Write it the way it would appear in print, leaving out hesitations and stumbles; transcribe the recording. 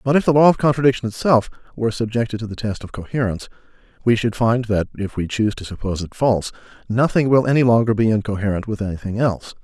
But if the law of contradiction itself were subjected to the test of coherence, we should find that, if we choose to suppose it false, nothing will any longer be incoherent with anything else.